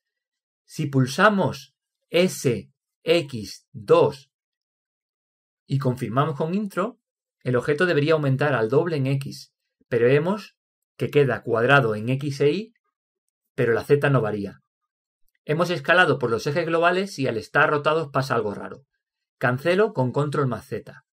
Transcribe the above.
Si pulsamos SX2 y confirmamos con intro, el objeto debería aumentar al doble en X, pero vemos que queda cuadrado en X e Y, pero la Z no varía. Hemos escalado por los ejes globales y al estar rotados pasa algo raro. Cancelo con control más Z.